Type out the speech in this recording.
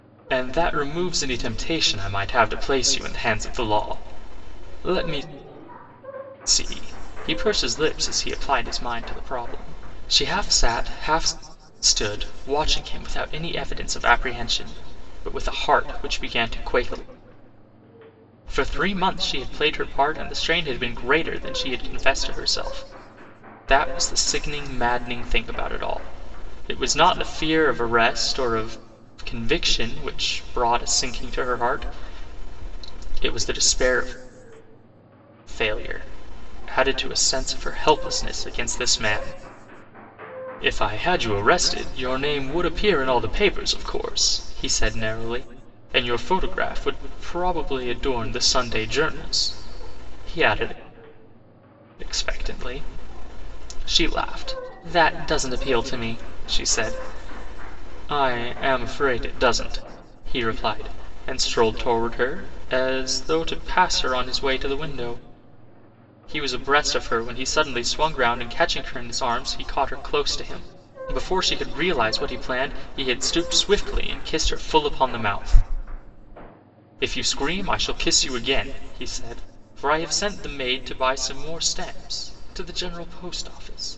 and that removes any temptation I might have to place you in the hands of the law. Let me see." He pursed his lips as he applied his mind to the problem. She half sat, half stood, watching him without any evidence of apprehension, but with a heart which began to quake a little. For 3 months she had played her part, and the strain had been greater than she had confessed to herself. That was the sickening, maddening thing about it all. It was not the fear of arrest or of conviction which brought a sinking to her heart. It was the despair of failure, added to a sense of her helplessness against this man. "If I had you arrested, your name would appear in all the papers, of course," he said narrowly, "and your photograph would probably adorn the Sunday journals," he added expectantly. She laughed. "That doesn't appeal to me," she said. "I am afraid it doesn't," he replied, and strolled toward her, as though to pass her on his way to the window. He was abreast of her when he suddenly swung round, and catching her in his arms, he caught her close to him. Before she could realize what he planned, he had stooped swiftly and kissed her full upon the mouth. "If you scream, I shall kiss you again," he said, "for I have sent the maid to buy some more stamps to the General Post Office."